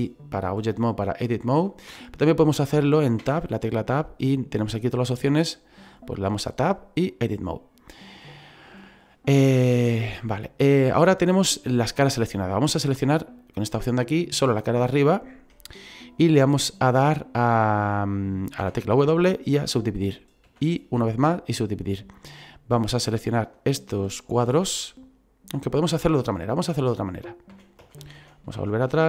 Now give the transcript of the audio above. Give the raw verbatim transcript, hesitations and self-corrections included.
y para Object Mode, para Edit Mode. También podemos hacerlo en Tab, la tecla Tab, y tenemos aquí todas las opciones, pues le damos a Tab y Edit Mode. Eh, vale, eh, ahora tenemos las caras seleccionadas. Vamos a seleccionar con esta opción de aquí solo la cara de arriba y le vamos a dar a, a la tecla W y a subdividir. Y una vez más y subdividir. Vamos a seleccionar estos cuadros, aunque podemos hacerlo de otra manera. Vamos a hacerlo de otra manera. Vamos a volver atrás.